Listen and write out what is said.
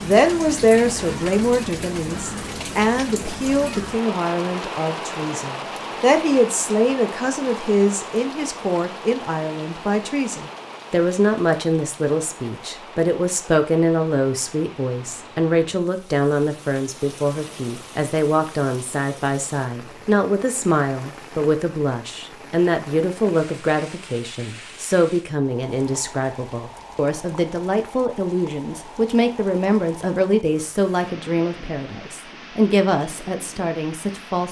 Then was there Sir Blamor de Ganys, and appealed the King of Ireland of treason, that he had slain a cousin of his in his court in Ireland by treason. There was not much in this little speech, but it was spoken in a low, sweet voice, and Rachel looked down on the ferns before her feet as they walked on side by side, not with a smile, but with a blush, and that beautiful look of gratification, so becoming and indescribable. Course of the delightful illusions which make the remembrance of early days so like a dream of paradise, and give us, at starting, such false